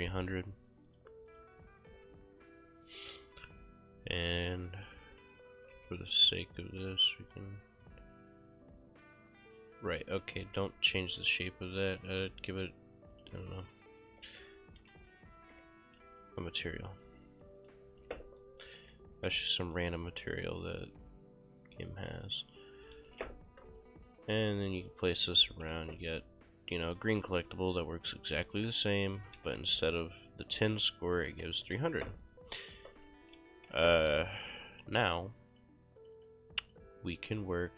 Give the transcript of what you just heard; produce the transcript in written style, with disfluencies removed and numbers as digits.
300. And for the sake of this, we can... Right, okay, don't change the shape of that. Give it, I don't know, a material. That's just some random material that game has. And then you can place this around. You get, you know, a green collectible that works exactly the same, but instead of the 10 score, it gives 300. Now we can work